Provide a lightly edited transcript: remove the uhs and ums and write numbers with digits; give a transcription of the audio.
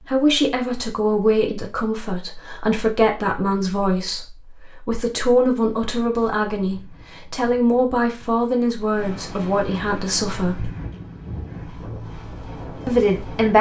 How was she ever to go away into comfort and forget that man's voice, with the tone of unutterable agony, telling more by far than his words of what he had to suffer? Riveted and